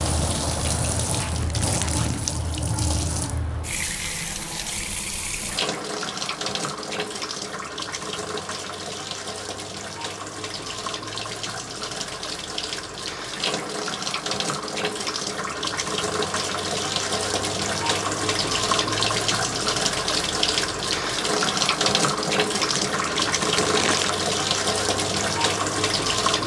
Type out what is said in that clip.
(no speech)